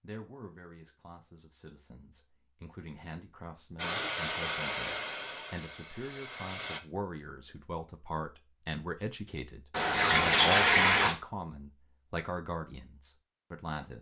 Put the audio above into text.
There were various classes of citizens, including handicraftsmen and peasantry, and a superior class of warriors who dwelt apart and were educated, and had all things in common, like our guardians, Atlantis.